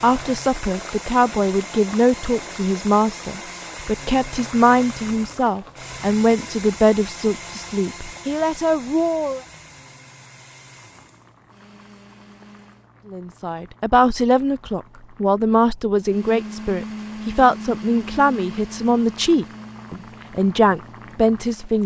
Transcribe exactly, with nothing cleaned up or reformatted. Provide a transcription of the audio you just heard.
After supper the cowboy would give no talk to his master, but kept his mind to himself and went to the bed of silk to sleep. He let her roar inside. About eleven o'clock, while the master was in great spirits, he felt something clammy hit him on the cheek, and Jack bent his finger